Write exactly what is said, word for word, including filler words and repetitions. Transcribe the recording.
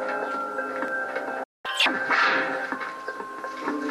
(no speech)